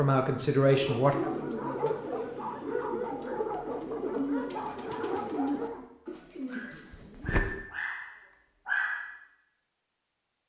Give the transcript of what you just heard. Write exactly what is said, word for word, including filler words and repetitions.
from our consideration of what happened.